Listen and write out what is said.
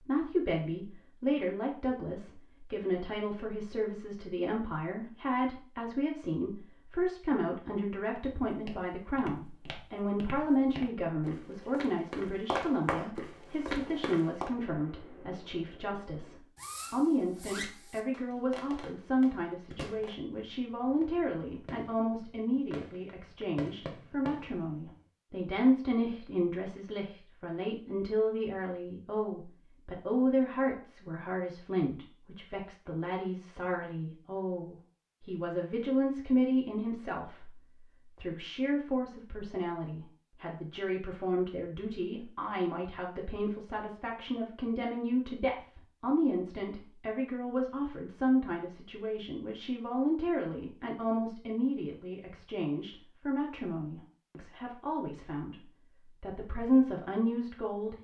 Matthew Begbie, later, like Douglas, given a title for his services to the Empire, had, as we have seen, first come out under direct appointment by the Crown, and when parliamentary government was organized in British Columbia, his position was confirmed as Chief Justice. On the instant, every girl was offered some kind of situation which she voluntarily and almost immediately exchanged for matrimony. They danced a nicht in dresses licht, from late until the early, oh, but oh, their hearts were hard as flint, which vexed the laddies sorely, oh. He was a vigilance committee in himself. Through sheer force of personality, had the jury performed their duty, I might have the painful satisfaction of condemning you to death. On the instant, every girl was offered some kind of situation which she voluntarily and almost immediately exchanged for matrimony. Have always found that the presence of unused gold